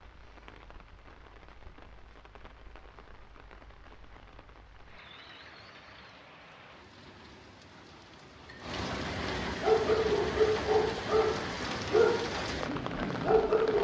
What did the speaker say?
(no speech)